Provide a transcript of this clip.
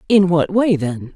In what way, then?